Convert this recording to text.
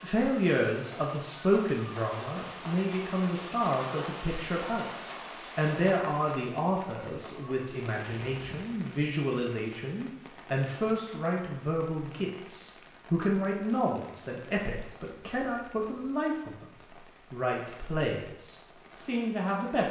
Failures of the spoken drama may become the stars of the picture arts. And there are the authors with imagination, visualization, and first-rate verbal gifts who can write novels and epics but cannot for the life of them write plays. Seem to have the best